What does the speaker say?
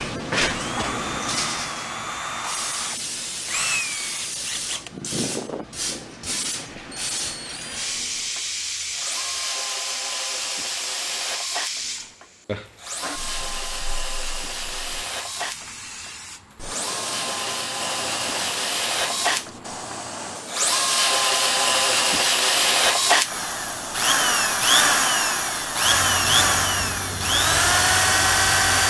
(no speech)